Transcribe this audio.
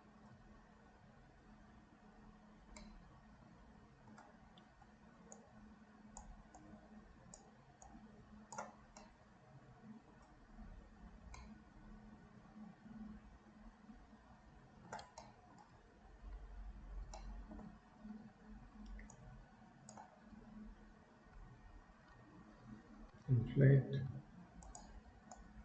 Inflate.